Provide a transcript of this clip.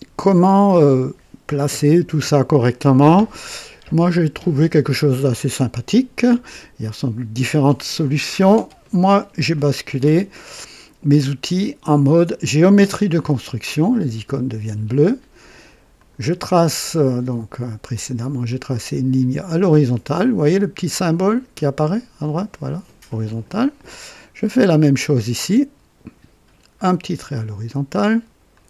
Comment placer tout ça correctement? Moi, j'ai trouvé quelque chose d'assez sympathique. Il y a sans doute différentes solutions. Moi, j'ai basculé mes outils en mode géométrie de construction. Les icônes deviennent bleues. Je trace, donc précédemment, j'ai tracé une ligne à l'horizontale. Vous voyez le petit symbole qui apparaît à droite? Voilà, horizontale. Je fais la même chose ici. Un petit trait à l'horizontale.